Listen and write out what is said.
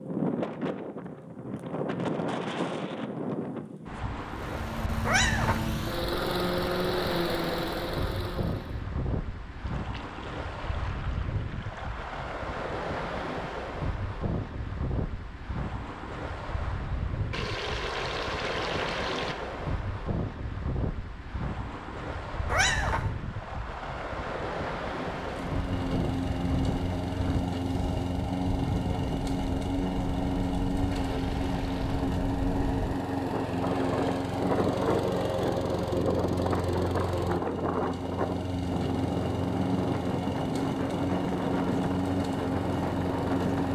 (no speech)